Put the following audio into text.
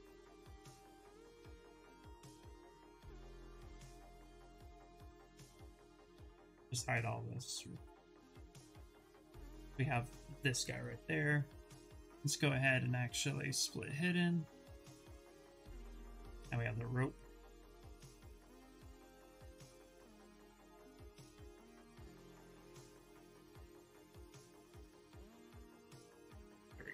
Just hide all this. We have this guy right there. Let's go ahead and actually split hidden. And we have the rope. There we